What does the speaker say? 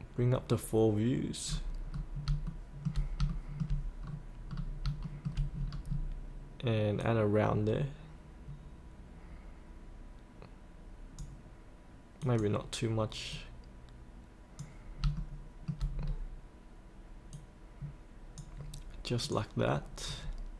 bring up the 4 views. And add a round there. Maybe not too much. Just like that.